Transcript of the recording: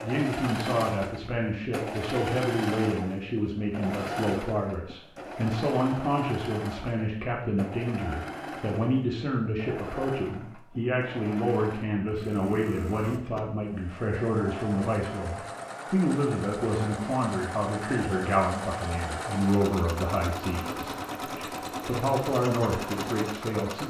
The Englishmen saw that the Spanish ship was so heavily laden that she was making but slow progress, and so unconscious was the Spanish captain of danger that when he discerned a ship approaching, he actually lowered canvas and awaited what he thought might be fresh orders from the Viceroy. Queen Elizabeth was in a quandary how to treat her gallant buccaneer and rover of the high seas. But how far north did great sail seek?